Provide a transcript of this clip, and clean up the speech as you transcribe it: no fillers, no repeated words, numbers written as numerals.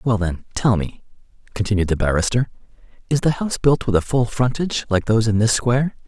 "Well then, tell me," continued the barrister, "is the house built with a full frontage like those in this square?"